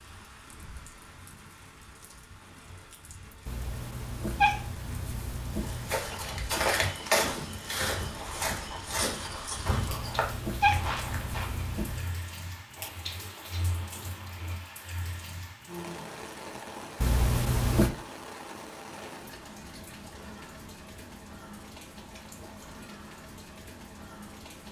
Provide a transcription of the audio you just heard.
(no speech)